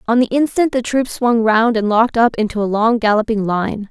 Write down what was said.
On the instant, the troops swung round and locked up into a long galloping line.